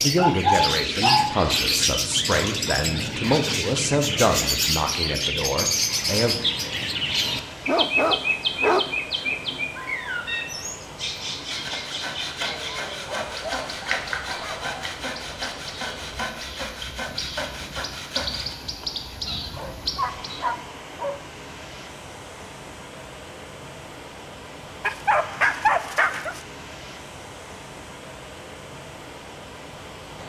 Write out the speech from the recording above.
The younger generation, conscious of strength and tumultuous, have done with knocking at the door. They have...